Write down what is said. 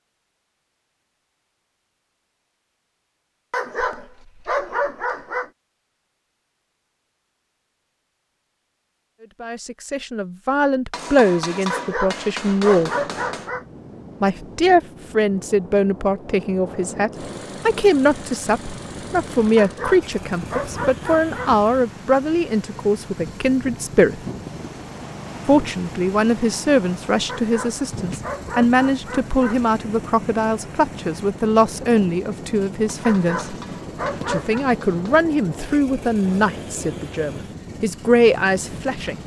By a succession of violent blows against the partition wall. "My dear friend," said Bonaparte, taking off his hat, "I came not to sup, not for mere creature comforts, but for an hour of brotherly intercourse with a kindred spirit." Fortunately, one of his servants rushed to his assistance, and managed to pull him out of the crocodile's clutches with the loss only of 2 of his fingers. "D'you think I could run him through with a knife?" said the German, his grey eyes flashing